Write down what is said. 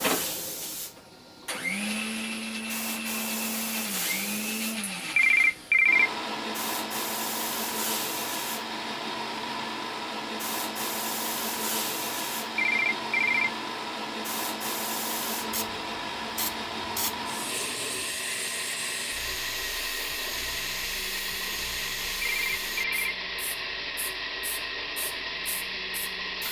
(no speech)